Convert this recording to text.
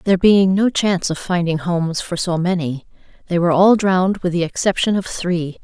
There being no chance of finding homes for so many, they were all drowned with the exception of 3,